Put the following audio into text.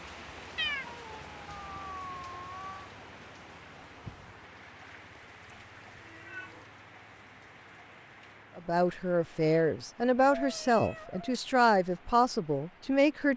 About her affairs, and about herself, and to strive, if possible, to make her